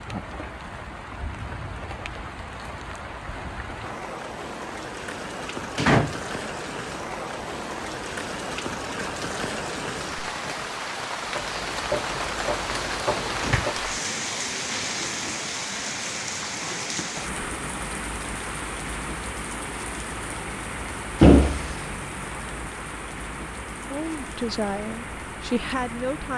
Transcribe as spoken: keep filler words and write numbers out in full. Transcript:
Desire. She had no time